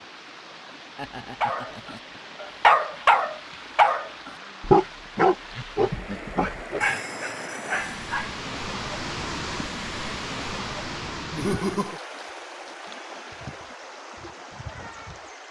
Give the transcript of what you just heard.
(no speech)